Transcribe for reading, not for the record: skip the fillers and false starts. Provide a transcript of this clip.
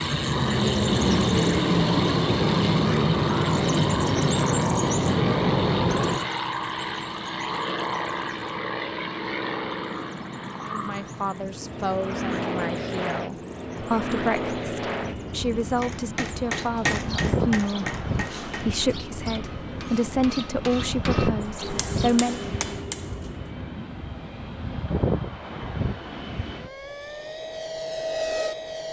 My father's foes and my hero. After breakfast, she resolved to speak to her father about the funeral. He shook his head and assented to all she proposed, though many